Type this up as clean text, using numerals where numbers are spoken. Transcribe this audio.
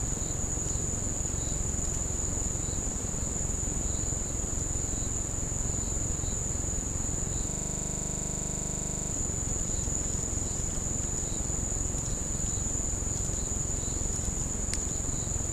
(no speech)